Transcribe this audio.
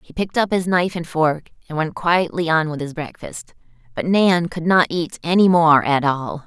He picked up his knife and fork and went quietly on with his breakfast. But Nan could not eat any more at all.